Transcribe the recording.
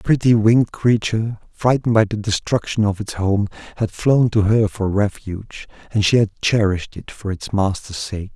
pretty winged creature, frightened by the destruction of its home, had flown to her for refuge, and she had cherished it for its master's sake.